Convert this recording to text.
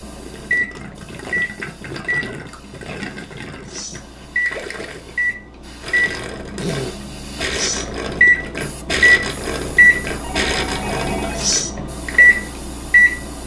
(no speech)